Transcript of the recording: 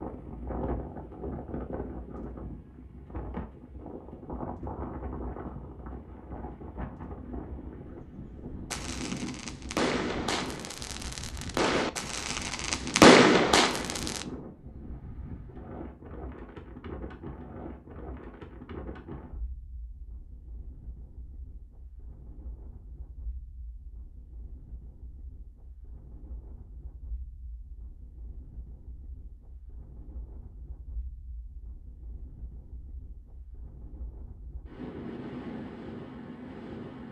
(no speech)